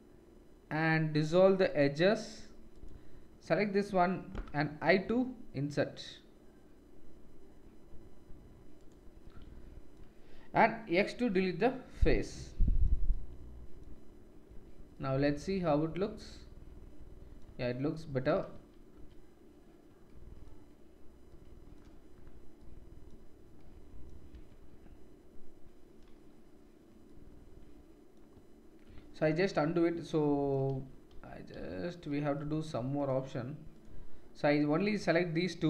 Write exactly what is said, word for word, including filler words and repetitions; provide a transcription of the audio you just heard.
and dissolve the edges. Select this one and I two insert and X two delete the face. Now let's see how it looks. Yeah, it looks better. So I just undo it. So I just we have to do some more option. So I only select these two.